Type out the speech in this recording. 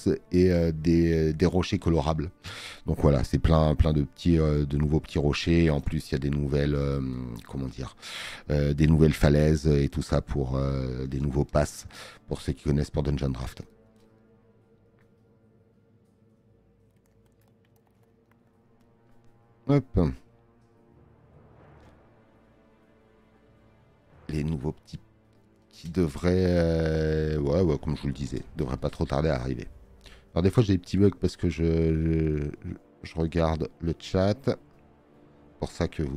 et des rochers colorables. Donc voilà, c'est plein de nouveaux petits rochers. En plus, il y a des nouvelles, des nouvelles falaises et tout ça pour des nouveaux passes pour ceux qui connaissent pour Dungeon Draft. Hop. Les nouveaux petits qui devraient, ouais, comme je vous le disais, devraient pas trop tarder à arriver. Alors des fois j'ai des petits bugs parce que je regarde le chat. Pour ça que vous